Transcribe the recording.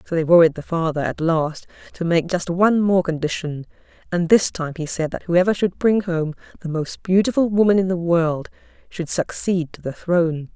So they worried the father at last to make just one more condition, and this time he said that whoever should bring home the most beautiful woman in the world should succeed to the throne.